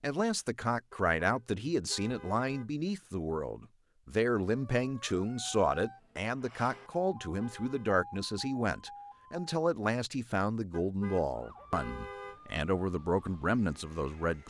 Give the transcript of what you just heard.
At last the cock cried out that he had seen it lying beneath the world. There Limpang Chung sought it, and the cock called to him through the darkness as he went, until at last he found the golden ball, and over the broken remnants of those red